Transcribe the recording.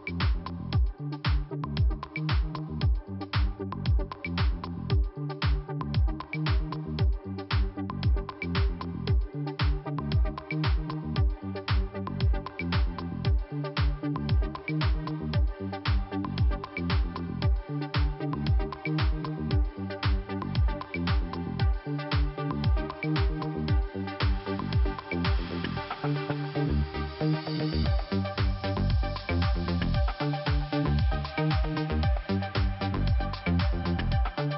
(no speech)